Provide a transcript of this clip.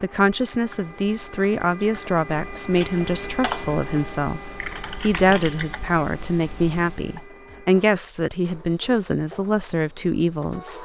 The consciousness of these 3 obvious drawbacks made him distrustful of himself. He doubted his power to make me happy, and guessed that he had been chosen as the lesser of 2 evils.